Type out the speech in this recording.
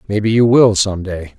Maybe you will someday.